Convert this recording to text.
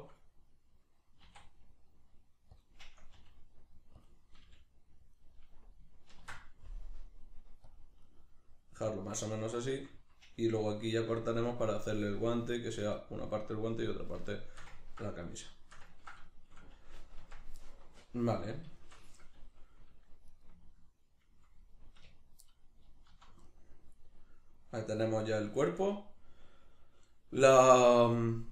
Dejarlo más o menos así. Y luego aquí ya cortaremos para hacerle el guante, que sea una parte el guante y otra parte la camisa. Vale. Ahí tenemos ya el cuerpo.